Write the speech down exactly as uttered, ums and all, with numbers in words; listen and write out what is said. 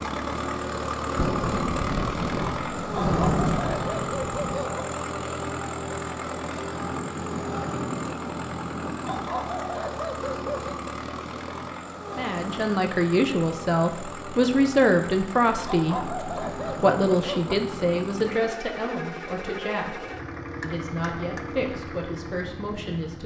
Madge, unlike her usual self, was reserved and frosty. What little she did say was addressed to Ellen or to Jack. It is not yet fixed what his first motion is to